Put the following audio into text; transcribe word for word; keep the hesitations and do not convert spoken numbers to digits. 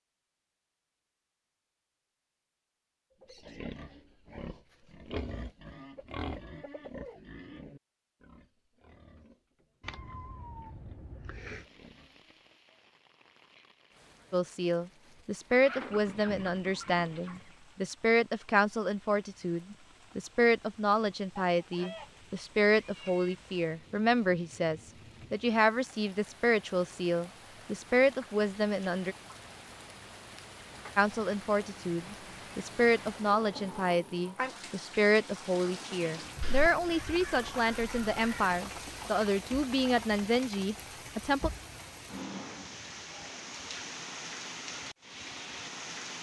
Will seal the spirit of wisdom and understanding, the spirit of counsel and fortitude, the spirit of knowledge and piety, the spirit of holy fear. Remember, he says, that you have received the spiritual seal, the spirit of wisdom and under counsel and fortitude, the spirit of knowledge and piety, the spirit of holy fear. There are only three such lanterns in the empire, the other two being at Nanzenji, a temple